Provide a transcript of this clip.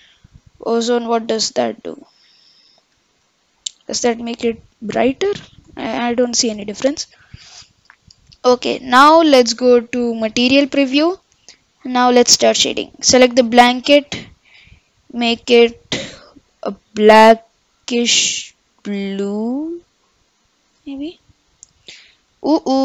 Ozone, what does that do? Does that make it brighter? I don't see any difference. Okay, now let's go to material preview. Now let's start shading. Select the blanket, make it a blackish blue, maybe. Ooh.